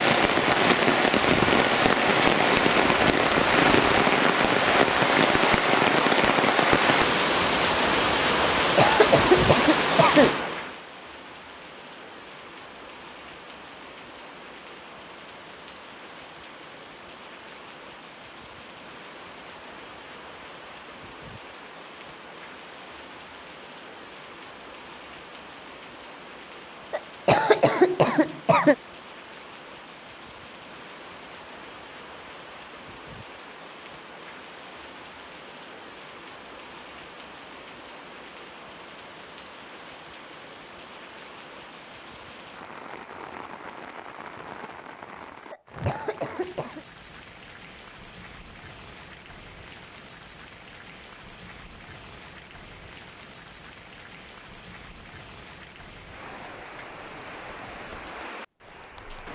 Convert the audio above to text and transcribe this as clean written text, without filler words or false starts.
(no speech)